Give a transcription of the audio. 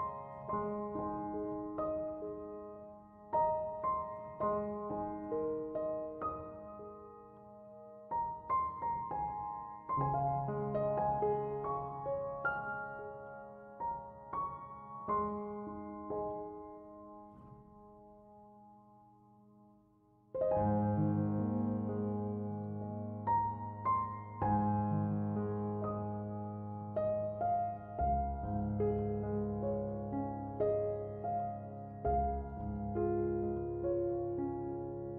(no speech)